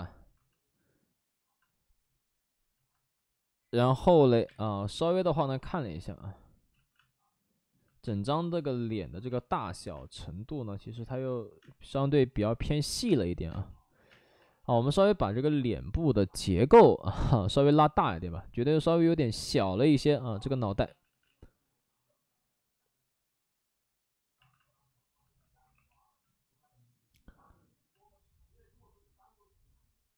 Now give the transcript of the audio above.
然后嘞稍微的话呢看了一下啊，整张这个脸的这个大小程度呢，其实它又相对比较偏细了一点啊。好，我们稍微把这个脸部的结构啊稍微拉大一点吧，觉得稍微有点小了一些啊，这个脑袋。